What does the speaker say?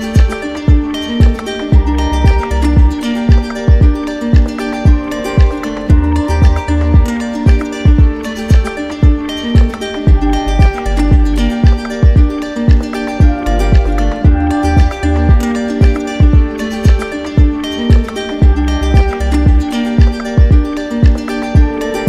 (no speech)